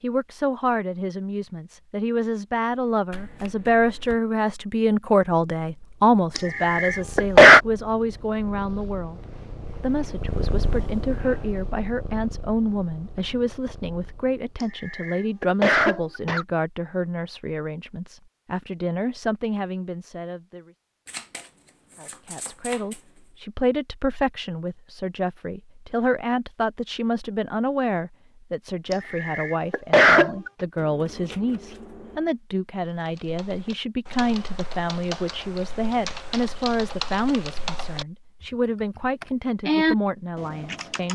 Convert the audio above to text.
He worked so hard at his amusements that he was as bad a lover as a barrister who has to be in court all day, almost as bad as a sailor who is always going round the world. The message was whispered into her ear by her aunt's own woman as she was listening with great attention to Lady Drummond's troubles in regard to her nursery arrangements. After dinner, something having been said of the cat's cradle, she played it to perfection with Sir Geoffrey, till her aunt thought that she must have been unaware that Sir Geoffrey had a wife and family. The girl was his niece, and the Duke had an idea that he should be kind to the family of which he was the head, and as far as the family was concerned, she would have been quite contented with the Morton alliance.